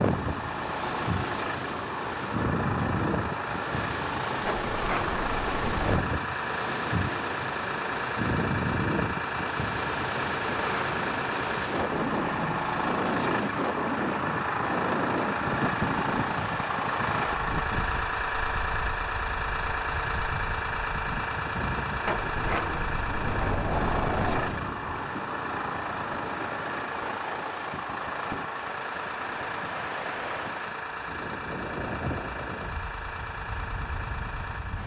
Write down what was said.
(no speech)